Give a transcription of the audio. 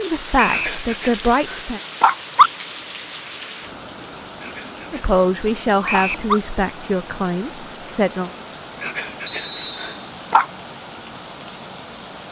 The fact that the bright suppose we shall have to respect your claim, said Norman.